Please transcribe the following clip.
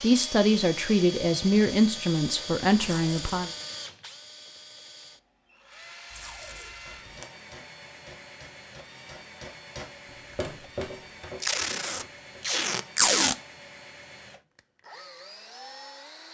These studies are treated as mere instruments for entering the body.